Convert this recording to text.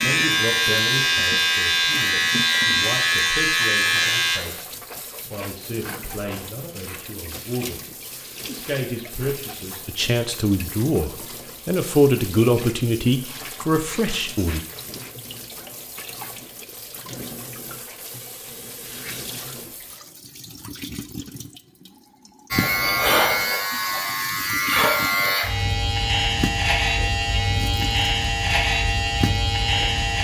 Maybe drop down in his carrot for a few minutes and wipe the perforations of his face while his servant blamed not only to an order. This gave his purchasers a chance to withdraw and afforded a good opportunity for a fresh audit.